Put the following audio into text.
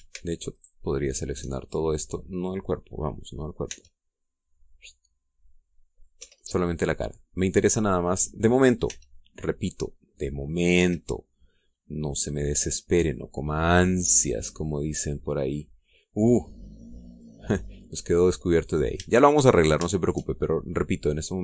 De hecho, podría seleccionar todo esto, no el cuerpo, vamos, no el cuerpo. Solamente la cara. Me interesa nada más, de momento, repito, de momento. No se me desespere, no coma ansias, como dicen por ahí. Nos quedó descubierto de ahí. Ya lo vamos a arreglar, no se preocupe, pero repito, en este momento